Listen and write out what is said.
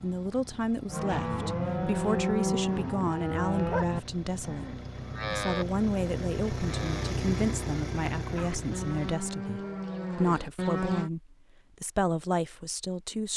In the little time that was left, before Teresa should be gone and Alan bereft and desolate, I saw the one way that lay open to me to convince them of my acquiescence in their destiny. Not have forborne. The spell of life was still too